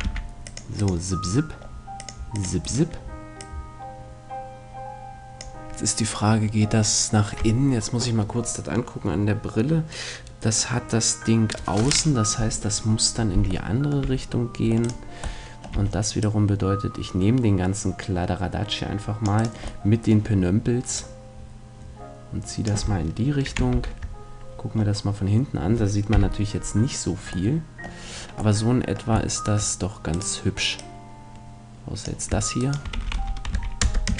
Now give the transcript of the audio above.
So, zip, zip. Zip, zip. Jetzt ist die Frage, geht das nach innen? Jetzt muss ich mal kurz das angucken an der Brille. Das hat das Ding außen, das heißt, das muss dann in die andere Richtung gehen. Und das wiederum bedeutet, ich nehme den ganzen Kladderadatsch hier einfach mal mit den Penömpels und ziehe das mal in die Richtung. Gucken wir das mal von hinten an. Da sieht man natürlich jetzt nicht so viel. Aber so in etwa ist das doch ganz hübsch. Außer jetzt das hier.